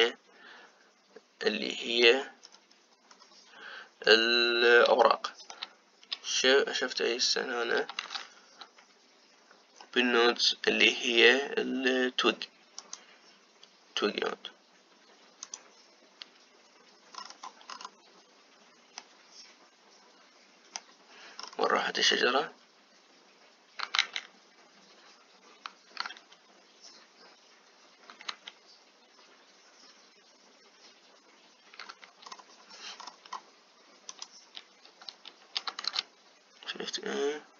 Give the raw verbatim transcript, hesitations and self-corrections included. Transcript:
اللي هي الأوراق. شفت أي السنة هنا بالنودز اللي هي التوج توجيات. وين راحت الشجرة؟ شفت ايه